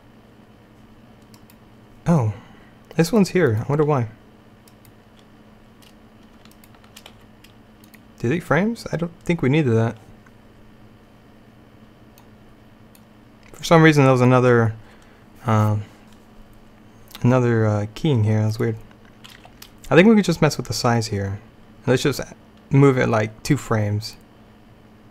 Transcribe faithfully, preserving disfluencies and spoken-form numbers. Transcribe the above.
Oh, this one's here. I wonder why. Delete frames? I don't think we needed that. For some reason there was another um, another uh, keying here. That's weird. I think we could just mess with the size here. Let's just move it like two frames.